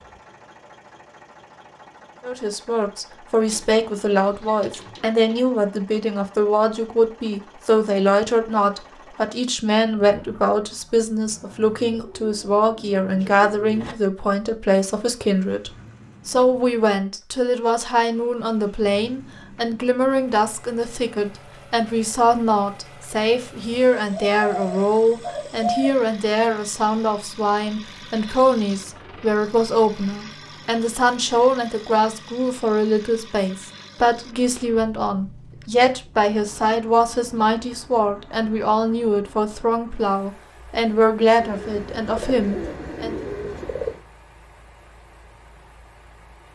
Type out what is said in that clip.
Heard his words, for he spake with a loud voice, and they knew what the bidding of the Warduke would be, so they loitered not, but each man went about his business of looking to his war gear and gathering the appointed place of his kindred. So we went, till it was high noon on the plain, and glimmering dusk in the thicket, and we saw naught, save here and there a roe, and here and there a sound of swine, and conies, where it was opener. And the sun shone and the grass grew for a little space. But Gisli went on. Yet by his side was his mighty sword, and we all knew it for Throngplow, and were glad of it and of him,